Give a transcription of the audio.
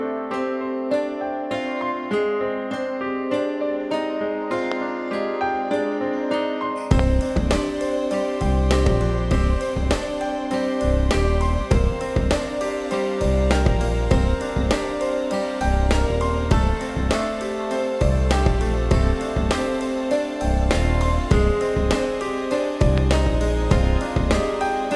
(no speech)